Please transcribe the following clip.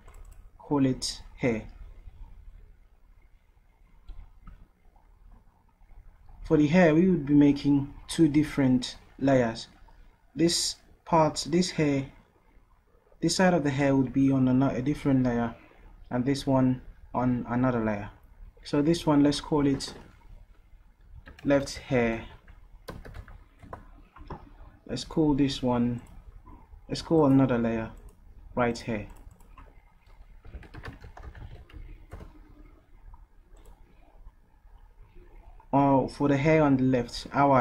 call it here. For the hair, we would be making two different layers. This part, this side of the hair would be on a different layer, and this one on another layer. So this one, let's call it left hair. Let's call this one, let's call another layer right hair. Or for the hair on the left, our